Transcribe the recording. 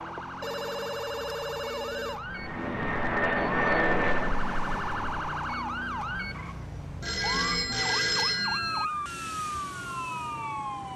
(no speech)